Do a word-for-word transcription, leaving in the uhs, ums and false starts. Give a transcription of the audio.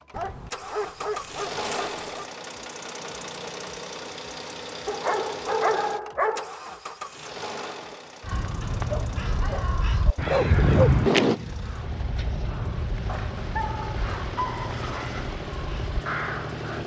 (no speech)